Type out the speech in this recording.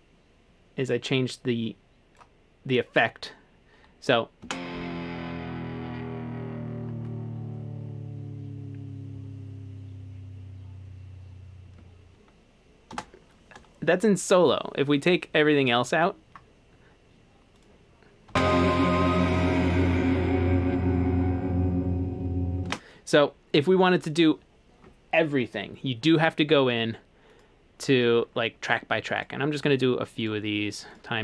is I changed the effect. So that's in solo. If we take everything else out, so if we wanted to do everything, you do have to go in to like track by track, and I'm just going to do a few of these. Time